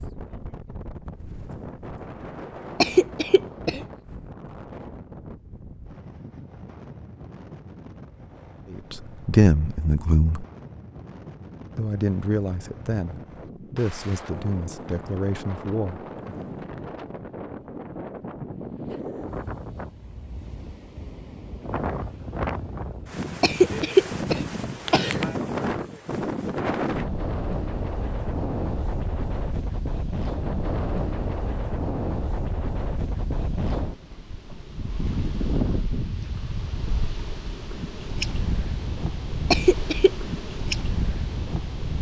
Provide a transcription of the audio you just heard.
Shapes dim in the gloom. Though I didn't realize it then, this was the Duma's declaration of war.